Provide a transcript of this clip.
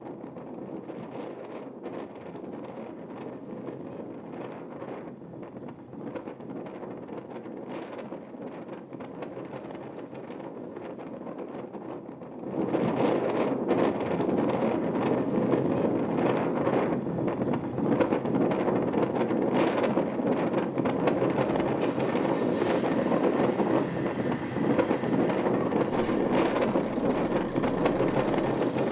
(no speech)